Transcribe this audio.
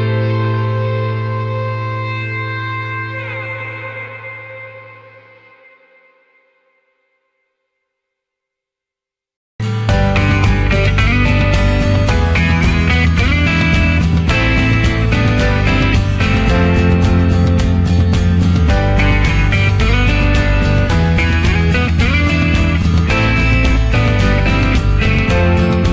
(no speech)